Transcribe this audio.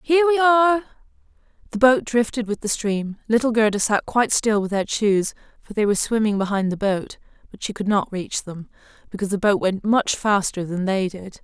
Here we are! The boat drifted with the stream. Little Gerda sat quite still without shoes, for they were swimming behind the boat, but she could not reach them, because the boat went much faster than they did.